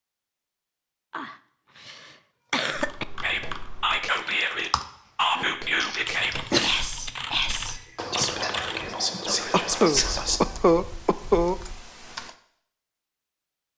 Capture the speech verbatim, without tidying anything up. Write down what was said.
Hey, I can hear it. I hope you became. Yes, yes. Oh, oh, oh, oh.